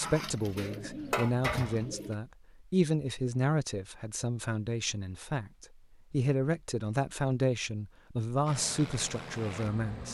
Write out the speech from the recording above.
respectable Whigs were now convinced that, even if his narrative had some foundation in fact, he had erected on that foundation a vast superstructure of romance,